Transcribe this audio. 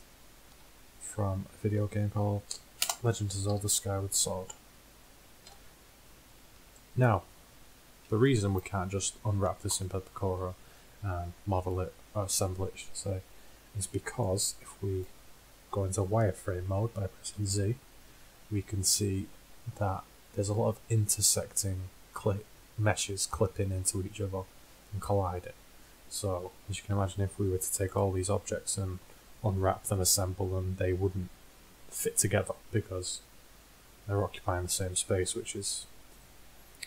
from a video game called Legend of Zelda Skyward Sword. Now, the reason we can't just unwrap this in Pepakura and model it, or assemble it, I should say, is because if we go into wireframe mode by pressing Z, we can see that there's a lot of intersecting meshes clipping into each other and colliding. So, as you can imagine, if we were to take all these objects and unwrap them, assemble them, they wouldn't fit together because they're occupying the same space, which is